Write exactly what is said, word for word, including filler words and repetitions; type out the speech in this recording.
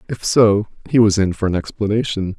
If so, he was in for an explanation.